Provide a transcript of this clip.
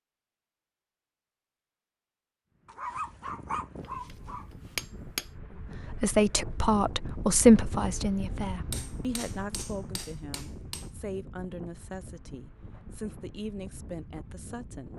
as they took part or sympathized in the affair. We had not spoken to him, save under necessity, since the evening spent at the Sutton.